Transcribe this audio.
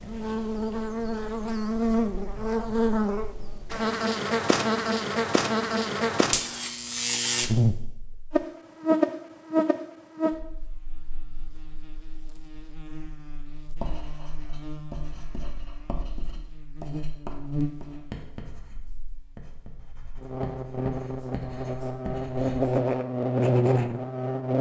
(no speech)